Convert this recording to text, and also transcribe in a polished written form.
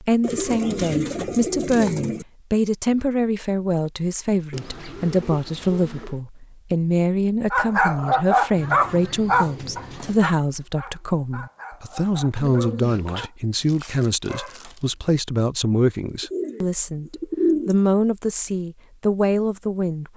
and the same day Mr. Burney bade a temporary farewell to his favourite and departed for Liverpool, and Marian accompanied her friend Rachel Holmes to the house of Dr. Coleman. 1,000 pounds of dynamite in sealed canisters was placed about some workings. Listened. The moan of the sea, the wail of the wind